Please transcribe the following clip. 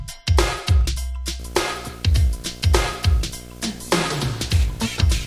(no speech)